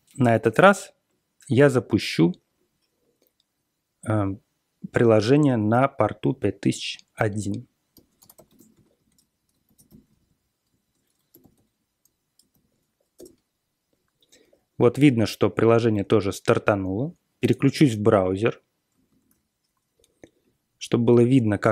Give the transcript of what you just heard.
На этот раз я запущу приложение на порту 5001. Вот видно, что приложение тоже стартануло. Переключусь в браузер, чтобы было видно, как